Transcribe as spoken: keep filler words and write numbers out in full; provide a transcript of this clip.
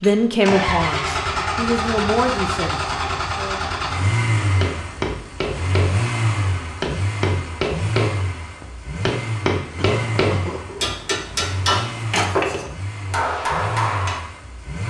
Then came a pause. He was no more than seven.